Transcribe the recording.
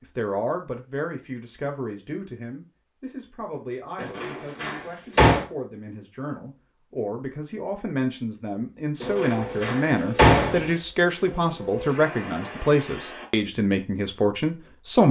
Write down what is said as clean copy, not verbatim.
If there are but very few discoveries due to him, this is probably either because he neglected to record them in his journal, or because he often mentions them in so inaccurate a manner that it is scarcely possible to recognize the places. Engaged in making his fortune, so